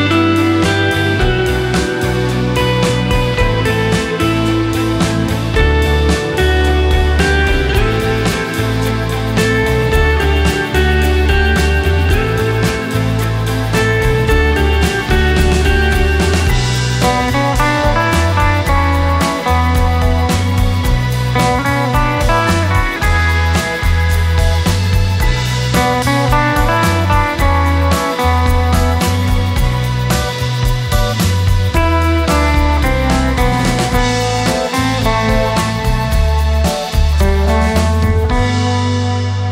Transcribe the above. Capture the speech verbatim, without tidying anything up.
(no speech)